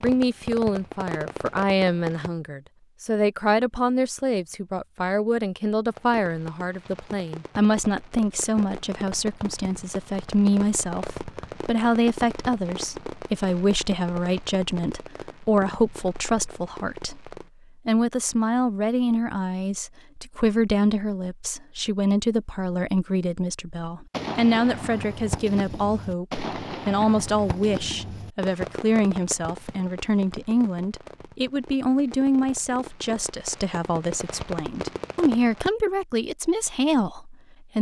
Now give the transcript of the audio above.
Bring me fuel and fire, for I am an-hungered. So they cried upon their slaves, who brought firewood and kindled a fire in the heart of the plain. I must not think so much of how circumstances affect me myself, but how they affect others, if I wish to have a right judgment, or a hopeful, trustful heart. And with a smile ready in her eyes to quiver down to her lips, she went into the parlor and greeted Mr. Bell. And now that Frederick has given up all hope, and almost all wish, of ever clearing himself and returning to England, it would be only doing myself justice to have all this explained. Come here, come directly, it's Miss Hale.